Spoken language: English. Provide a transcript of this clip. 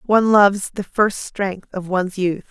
One loves the first strength of one's youth,